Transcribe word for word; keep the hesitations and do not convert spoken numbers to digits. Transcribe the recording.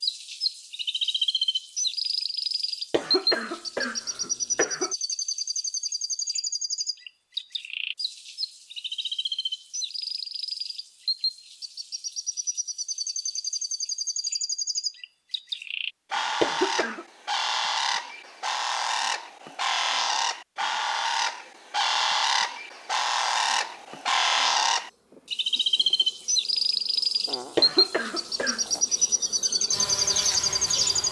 (no speech)